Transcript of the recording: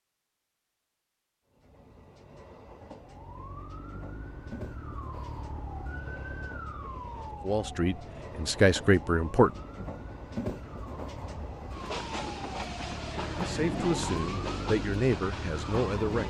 Wall Street and skyscraper important. It's safe to assume that your neighbor has no other record.